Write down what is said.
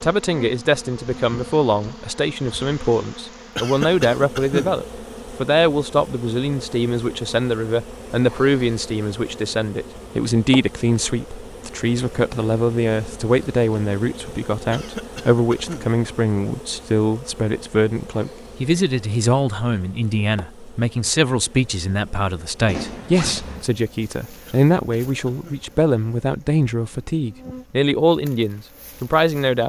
Tabatinga is destined to become, before long, a station of some importance, and will no doubt rapidly develop, for there will stop the Brazilian steamers which ascend the river, and the Peruvian steamers which descend it. It was indeed a clean sweep. The trees were cut to the level of the earth to wait the day when their roots would be got out, over which the coming spring would still spread its verdant cloak. He visited his old home in Indiana, making several speeches in that part of the state. Yes, said Yaquita, and in that way we shall reach Belém without danger or fatigue. Nearly all Indians, comprising no doubt